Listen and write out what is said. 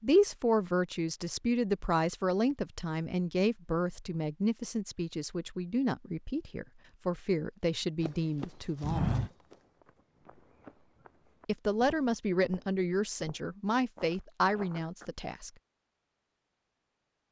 These 4 virtues disputed the prize for a length of time and gave birth to magnificent speeches which we do not repeat here, for fear they should be deemed too long. If the letter must be written under your censure, my faith, I renounce the task.